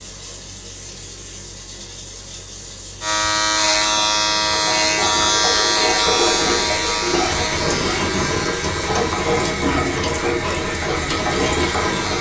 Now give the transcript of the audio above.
(no speech)